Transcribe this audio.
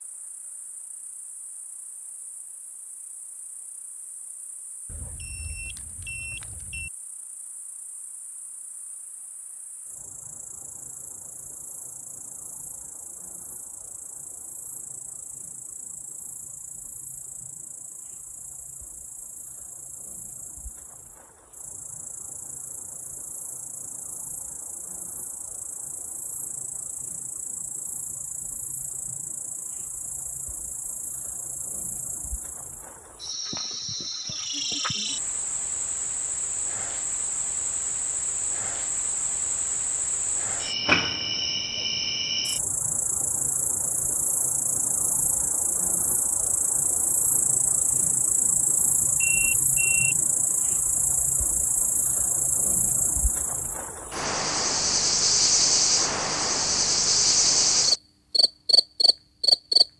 (no speech)